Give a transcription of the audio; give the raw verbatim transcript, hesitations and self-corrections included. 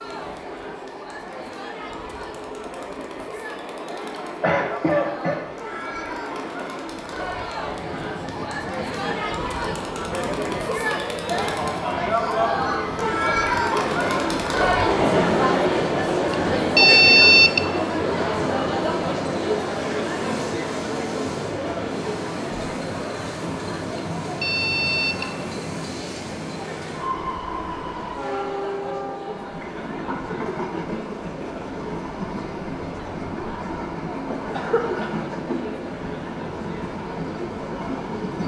(no speech)